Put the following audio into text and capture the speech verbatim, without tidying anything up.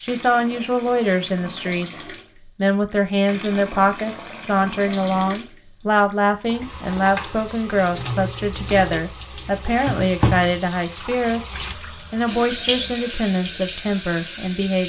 She saw unusual loiterers in the streets, men with their hands in their pockets sauntering along, loud laughing, and loud-spoken girls clustered together, apparently excited to high spirits and a boisterous independence of temper and behavior.